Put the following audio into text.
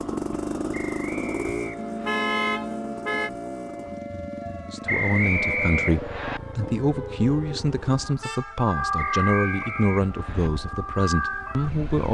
To our native country, and the over-curious in the customs of the past are generally ignorant of those of the present, who will